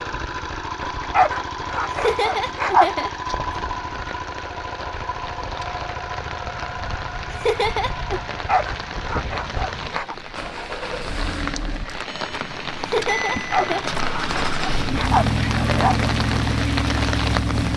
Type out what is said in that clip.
(no speech)